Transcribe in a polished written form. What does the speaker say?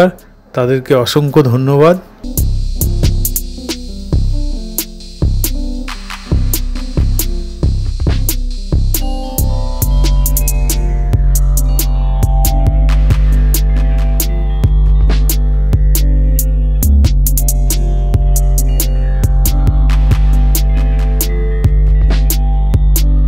তাদেরকে অসংখ্য ধন্যবাদ।